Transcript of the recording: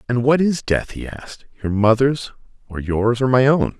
And what is death, he asked, your mother's or yours or my own?